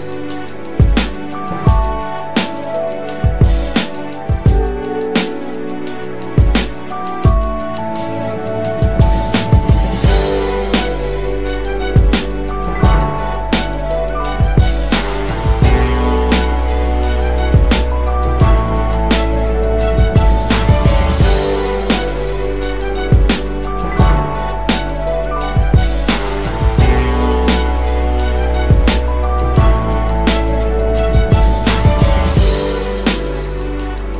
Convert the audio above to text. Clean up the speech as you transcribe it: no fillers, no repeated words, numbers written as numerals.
(no speech)